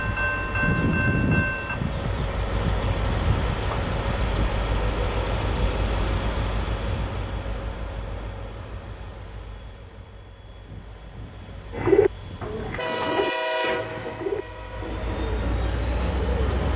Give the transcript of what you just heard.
(no speech)